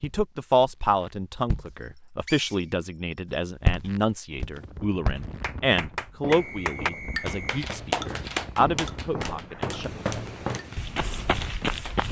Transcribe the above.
He took the false pilot and tongue clicker, officially designated as an enunciator, Ulurin, and, colloquially, as a geek speaker, out of his coat pocket and shoved it.